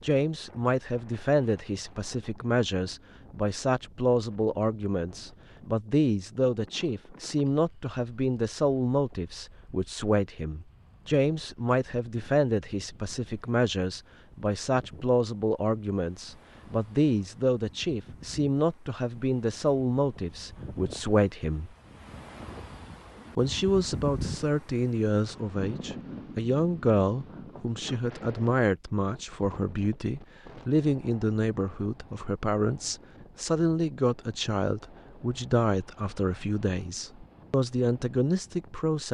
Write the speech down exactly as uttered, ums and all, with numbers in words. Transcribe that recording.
James might have defended his pacific measures by such plausible arguments, but these, though the chief, seem not to have been the sole motives which swayed him. James might have defended his pacific measures by such plausible arguments, but these, though the chief, seem not to have been the sole motives which swayed him. When she was about thirteen years of age, a young girl, whom she had admired much for her beauty, living in the neighborhood of her parents, suddenly got a child, which died after a few days. It was the antagonistic process